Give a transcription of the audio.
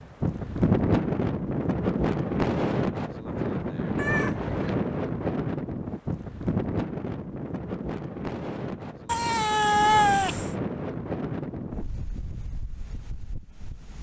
There's a left hand there. There's a left hand.